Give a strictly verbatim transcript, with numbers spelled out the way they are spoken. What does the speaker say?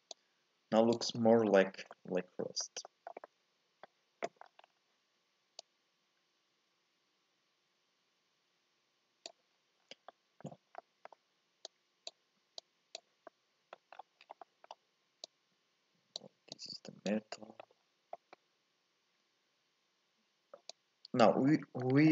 Now looks more like like Frost. This is the metal. Now we we